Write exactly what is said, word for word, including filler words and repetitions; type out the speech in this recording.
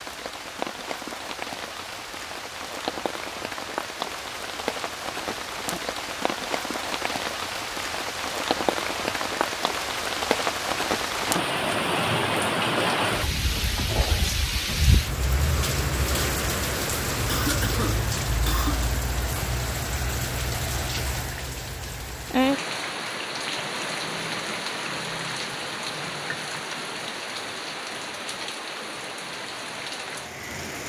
(no speech)